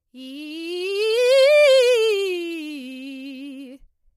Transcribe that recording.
(no speech)